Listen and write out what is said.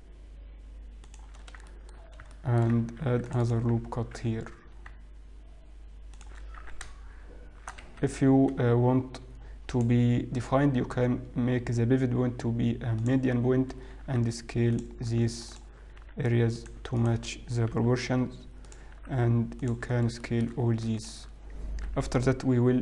and add another loop cut here. If you want to be defined, you can make the pivot point to be a median point and scale these areas to match the proportions, and you can scale all these. After that we will